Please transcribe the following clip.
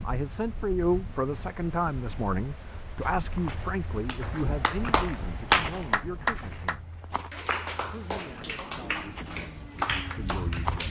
I have sent for you for the second time this morning to ask you frankly if you have any reason to complain of your treatment here.